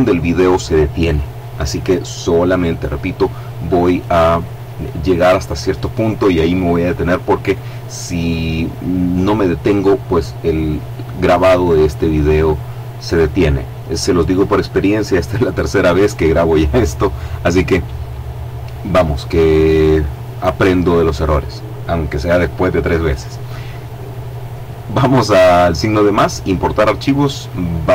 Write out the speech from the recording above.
del video se detiene, así que solamente, repito, voy a llegar hasta cierto punto y ahí me voy a detener, porque si no me detengo, pues el grabado de este video se detiene. Se los digo por experiencia, esta es la tercera vez que grabo ya esto, así que vamos, que aprendo de los errores, aunque sea después de 3 veces. Vamos al signo de más, importar archivos.